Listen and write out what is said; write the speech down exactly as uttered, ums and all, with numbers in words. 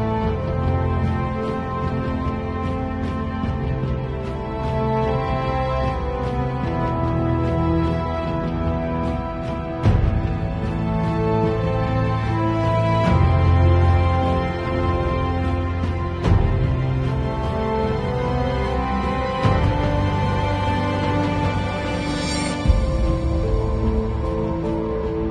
(no speech)